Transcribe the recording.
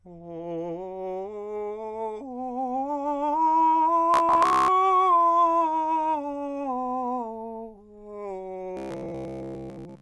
(no speech)